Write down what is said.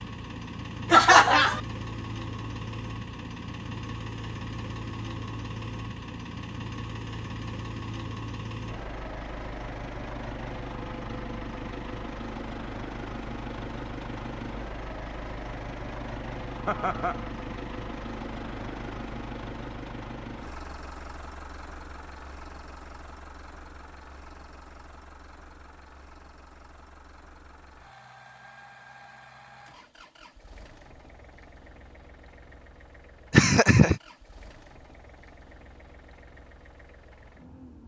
(no speech)